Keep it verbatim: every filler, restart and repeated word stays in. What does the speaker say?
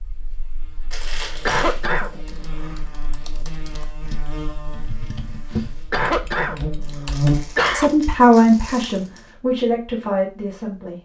Sudden power and passion which electrified the assembly.